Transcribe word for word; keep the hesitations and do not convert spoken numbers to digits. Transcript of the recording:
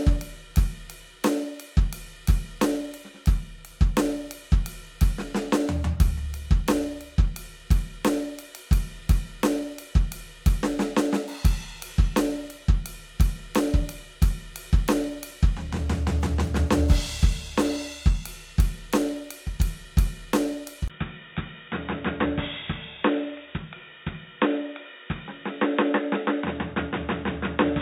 (no speech)